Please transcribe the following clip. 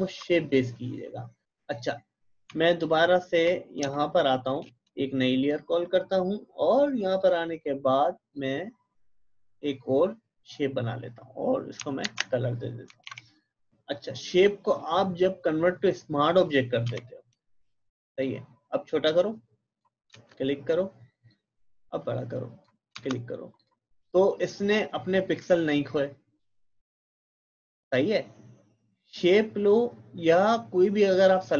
Shape base कीजिएगा। अच्छा, मैं दोबारा से यहाँ पर आता हूँ, एक नई लेयर कॉल करता हूँ और यहाँ पर आने के बाद मैं एक और शेप बना लेता हूँ और इसको मैं कलर दे देता हूँ। अच्छा, शेप को आप जब कन्वर्ट टू स्मार्ट ऑब्जेक्ट कर देते हो, सही है। अब छोटा करो, क्लिक करो, अब बड़ा करो, क्लिक करो, तो इसने अपने पिक्सल नहीं खोए, सही है। शेप लो या कोई भी अगर आप